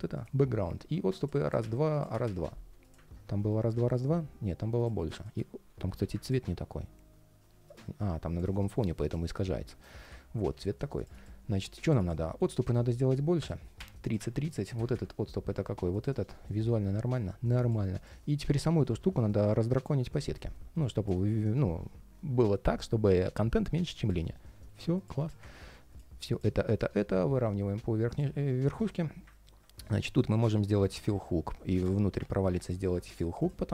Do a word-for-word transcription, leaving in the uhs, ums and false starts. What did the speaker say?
Вот это background. И отступы раз, два, раз, два. Там было раз, два, раз, два? Нет, там было больше. И там, кстати, цвет не такой. А, там на другом фоне, поэтому искажается. Вот, цвет такой. Значит, что нам надо? Отступы надо сделать больше. тридцать тридцать. Вот этот отступ, это какой? Вот этот. Визуально нормально? Нормально. И теперь саму эту штуку надо раздраконить по сетке. Ну, чтобы ну, было так, чтобы контент меньше, чем линия. Все, класс. Все, это, это, это. Выравниваем по верхней, э, верхушке. Значит, тут мы можем сделать fill hook. И внутрь провалиться, сделать fill hook, потому